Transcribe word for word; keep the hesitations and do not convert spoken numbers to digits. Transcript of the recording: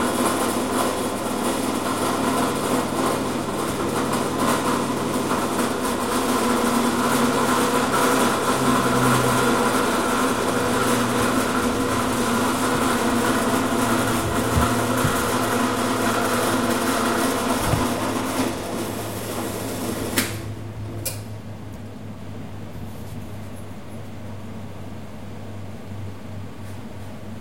(no speech)